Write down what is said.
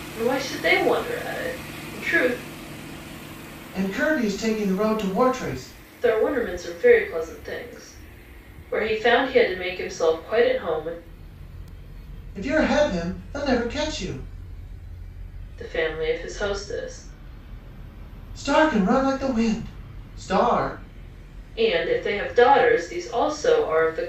Why should they wonder at it? In truth. And Kirby is taking the road to Wartrace. Their wonderments are very pleasant things, where he found he had to make himself quite at home. If you're ahead of him, they'll never catch you. The family of his hostess. Star can run like the wind. Star. And if they have daughters, these also are of the